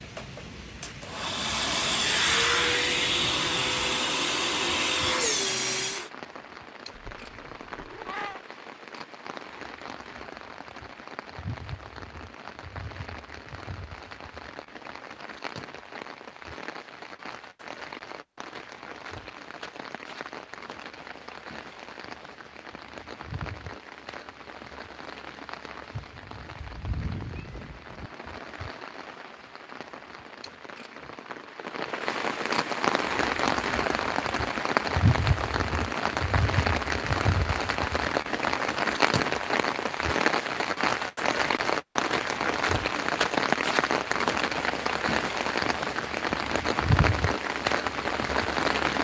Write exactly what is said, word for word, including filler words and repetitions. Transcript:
(no speech)